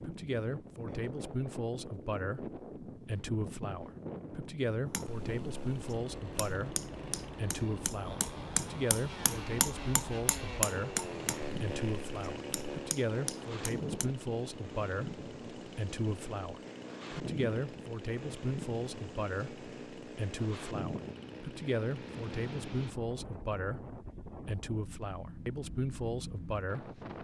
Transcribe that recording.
Put together 4 tablespoonfuls of butter and 2 of flour. Put together 4 tablespoonfuls of butter and 2 of flour. Put together 4 tablespoonfuls of butter and 2 of flour. Put together 4 tablespoonfuls of butter and 2 of flour. Put together 4 tablespoonfuls of butter and 2 of flour. Put together 4 tablespoonfuls of butter and 2 of flour. Tablespoonfuls of butter